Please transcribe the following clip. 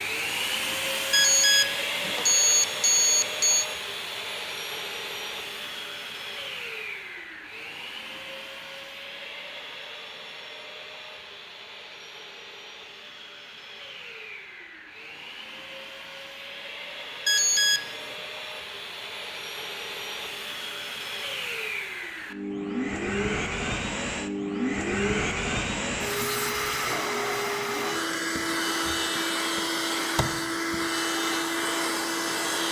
(no speech)